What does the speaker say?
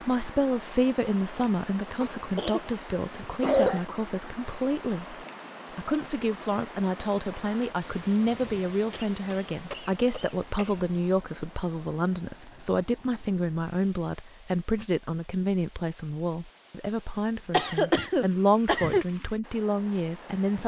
My spell of fever in the summer and the consequent doctor's bills have cleaned out my coffers completely. I couldn't forgive Florence, and I told her plainly I could never be a real friend to her again. I guessed that what puzzled the New Yorkers would puzzle the Londoners, so I dipped my finger in my own blood and printed it on a convenient place on the wall. I've ever pined for a thing and longed for it during 20 long years, and then